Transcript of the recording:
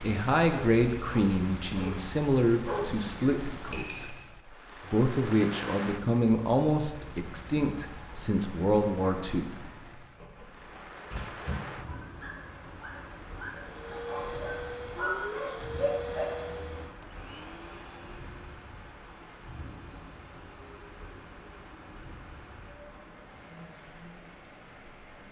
A high-grade cream cheese similar to Slipcote, both of which are becoming almost extinct since World War II.